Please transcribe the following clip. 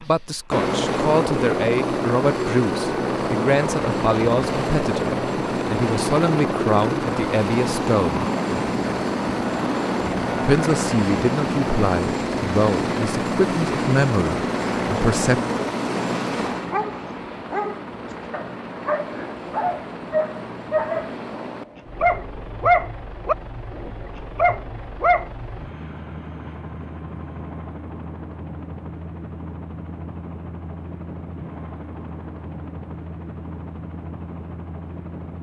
But the Scotch called to their aid Robert Bruce, the grandson of Baliol's competitor, and he was solemnly crowned at the Abbey of Scone. Prince Vasili did not reply, though his quickness of memory and perception